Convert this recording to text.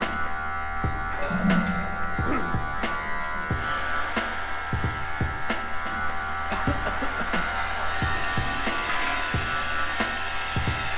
(no speech)